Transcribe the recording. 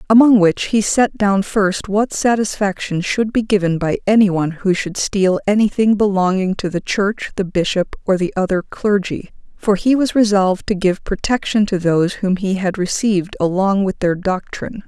among which he set down first what satisfaction should be given by anyone who should steal anything belonging to the church, the bishop, or the other clergy. For he was resolved to give protection to those whom he had received along with their doctrine.